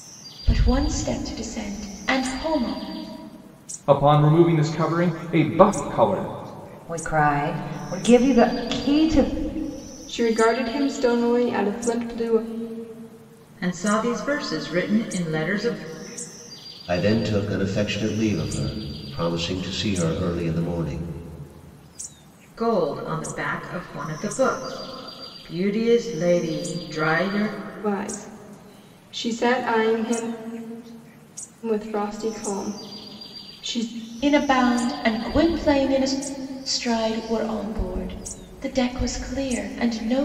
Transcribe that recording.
But one step to descend, and Homo. Upon removing this covering, a buff color. We cried, we'll give you the key to... She regarded him stonily out of flint blue and saw these verses written in letters of... I then took an affectionate leave of her, promising to see her early in the morning. Gold on the back of one of the books. Beauteous lady, dry your eyes. She sat eyeing him with frosty calm. She's in a bound, and Gwynplaine in a stride were on board. The deck was clear, and no